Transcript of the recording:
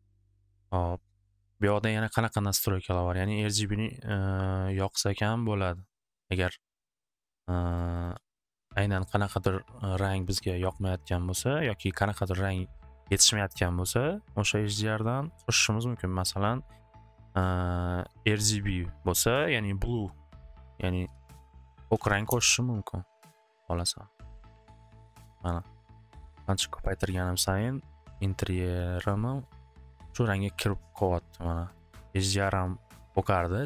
Hop. Bu yoqda yana qanaqa nastroykalar bor? Ya'ni RGB'ni yoqsak ham bo'ladi. Agar aynan qanaqadir rang bizga yoqmayotgan bo'lsa yoki qanaqadir rang yetishmayotgan bo'lsa, o'sha HDRdan qo'shishimiz mumkin. Masalan, RGB bo'lsa, ya'ni blue, ya'ni oq rang qo'shishim mumkin. Xolasam. Mana. Qancha ko'paytirganim sayin interyerim shu rangga kirib qo'yapti. Mana HDR ham o'qardi,